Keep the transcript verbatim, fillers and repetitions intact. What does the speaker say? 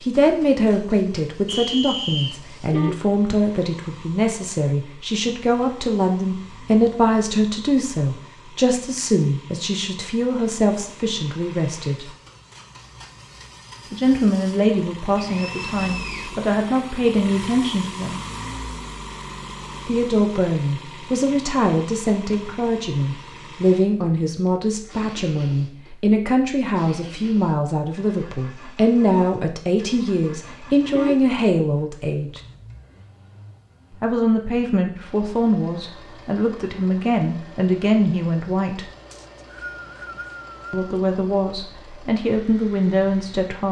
He then made her acquainted with certain documents and informed her that it would be necessary she should go up to London, and advised her to do so just as soon as she should feel herself sufficiently rested. The gentleman and lady were passing at the time, but I had not paid any attention to them. Theodore Burney was a retired dissenting clergyman, living on his modest patrimony in a country house a few miles out of Liverpool, and now at eighty years enjoying a hale old age. I was on the pavement before Thorn was, and looked at him again, and again he went white. What the weather was, and he opened the window and stepped hard